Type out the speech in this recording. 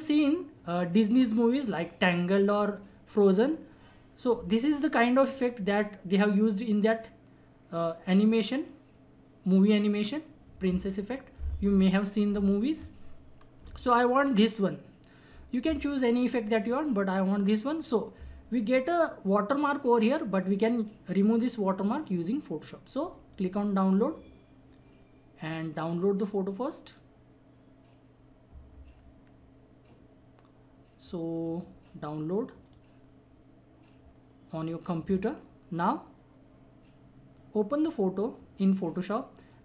seen Disney's movies like Tangled or Frozen. So this is the kind of effect that they have used in that animation, movie animation, princess effect. You may have seen the movies. So I want this one. You can choose any effect that you want, but I want this one. So we get a watermark over here, but we can remove this watermark using Photoshop. So click on download and download the photo first. So download on your computer. Now open the photo in Photoshop